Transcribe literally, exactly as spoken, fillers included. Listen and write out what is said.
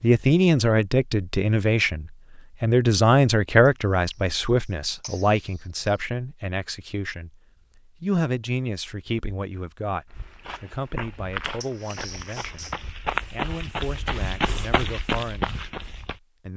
The Athenians are addicted to innovation, and their designs are characterized by swiftness, alike in conception and execution. You have a genius for keeping what you have got, accompanied by a total want of invention, and when forced to act, never go far enough. And